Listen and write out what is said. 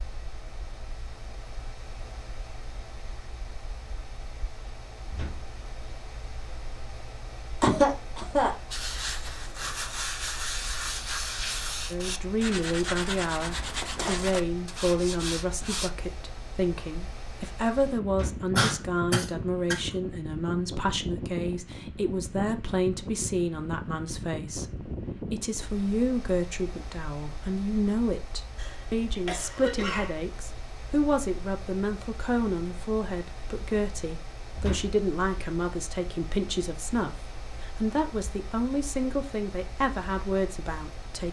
Very dreamily by the hour, the rain falling on the rusty bucket, thinking, if ever there was undisguised admiration in a man's passionate gaze, it was there plain to be seen on that man's face. It is for you, Gertrude McDowell, and you know it. Raging, splitting headaches. Who was it rubbed the menthol cone on her forehead but Gertie, though she didn't like her mother's taking pinches of snuff? And that was the only single thing they ever had words about, taking